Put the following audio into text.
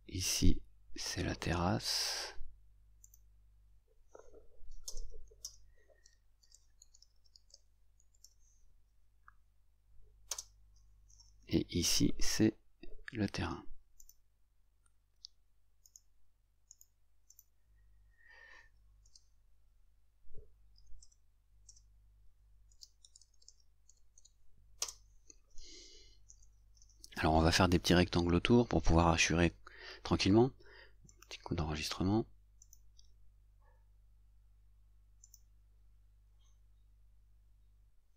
Ici, c'est la terrasse. Et ici, c'est le terrain. Alors on va faire des petits rectangles autour pour pouvoir assurer tranquillement. Petit coup d'enregistrement.